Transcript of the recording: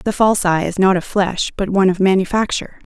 The false eye is not of flesh, but one of manufacture.